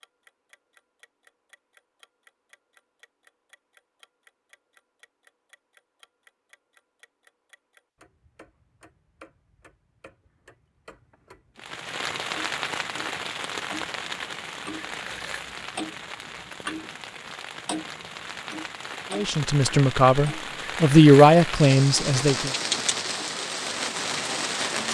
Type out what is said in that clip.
To Mr. Micawber of the Uriah claims as they did.